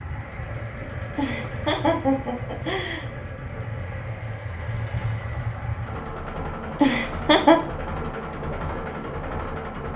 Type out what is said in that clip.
(no speech)